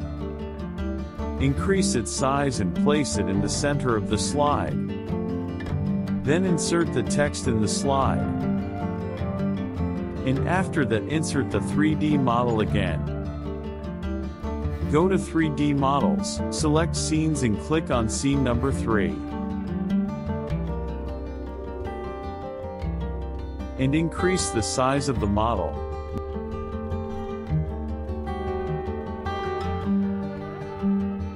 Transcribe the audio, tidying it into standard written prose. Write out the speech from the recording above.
Increase its size and place it in the center of the slide. Then insert the text in the slide. And after that, insert the 3D model again. Go to 3D models, select scenes and click on scene number 3. And increase the size of the model.